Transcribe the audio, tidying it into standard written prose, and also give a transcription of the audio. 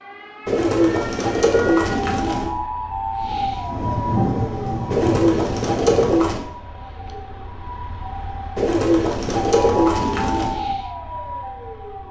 (no speech)